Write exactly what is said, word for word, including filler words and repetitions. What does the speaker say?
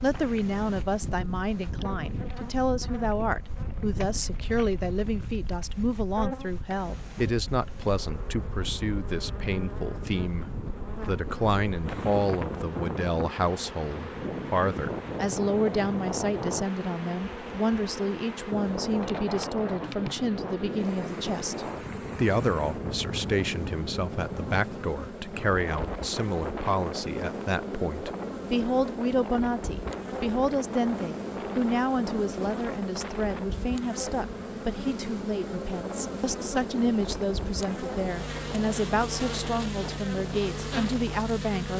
Let the renown of us thy mind incline To tell us who thou art, who thus securely Thy living feet dost move along through hell. It is not pleasant to pursue this painful theme, The decline and fall of the Waddell household, farther. As lower down my sight descended on them, wondrously each one seemed to be distorted from chin to the beginning of the chest. The other officer stationed himself at the back door to carry out similar policy at that point. Behold Guido Bonatti, behold Asdente, who now unto his leather and his thread would fain have stuck, but he too late repents. Just such an image those presented there, and as about such strongholds from their gates unto the outer bank are